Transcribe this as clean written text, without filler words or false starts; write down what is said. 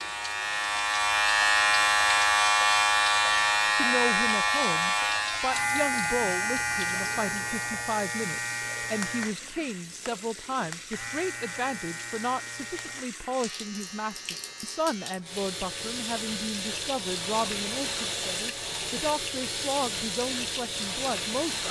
To know him at home, but young Bull licked him in a fight in 55 minutes, and he was caned several times, with great advantage for not sufficiently polishing his master's son. And Lord Buckram having been discovered robbing an orchard feather, the doctor flogged his own flesh and blood most